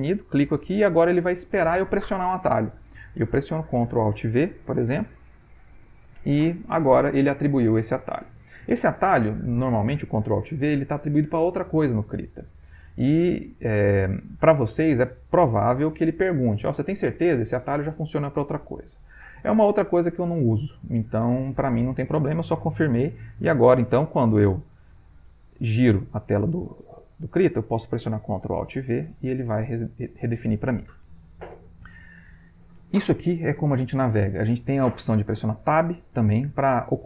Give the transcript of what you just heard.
definido, clico aqui e agora ele vai esperar eu pressionar um atalho. Eu pressiono Ctrl Alt V, por exemplo, e agora ele atribuiu esse atalho. Esse atalho, normalmente o Ctrl Alt V, ele está atribuído para outra coisa no Krita. E para vocês é provável que ele pergunte, você tem certeza? Esse atalho já funciona para outra coisa. É uma outra coisa que eu não uso, então para mim não tem problema, eu só confirmei. E agora então quando eu giro a tela do Krita, eu posso pressionar Ctrl Alt V e ele vai redefinir para mim. Isso aqui é como a gente navega. A gente tem a opção de pressionar Tab também para